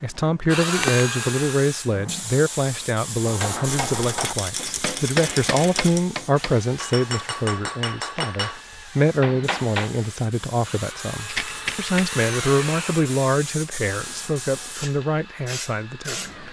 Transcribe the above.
As Tom peered over the edge of the little raised ledge, there flashed out below him hundreds of electric lights. The directors, all of whom are present save Mr. Foger and his father, met early this morning and decided to offer that sum. A oversized man with a remarkably large head of hair spoke up from the right-hand side of the table.